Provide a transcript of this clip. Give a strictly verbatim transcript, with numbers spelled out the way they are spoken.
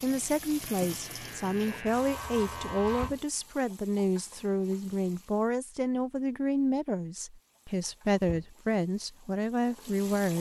In the second place, Simon fairly ached all over to spread the news through the green forest and over the green meadows. His feathered friends, whatever reward